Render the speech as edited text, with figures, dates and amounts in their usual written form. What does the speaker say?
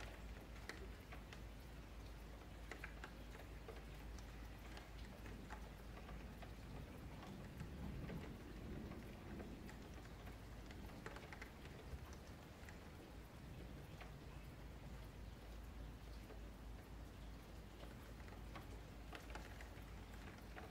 (no speech)